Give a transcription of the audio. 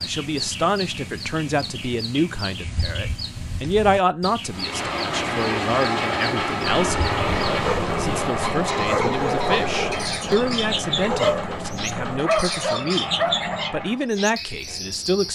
shall be astonished if it turns out to be a new kind of parrot, and yet I ought not to be astonished, for it has already done everything else in the world since those first days when it was a fish. Purely accidental, of course, and may have no purpose for muting, but even in that case, it is still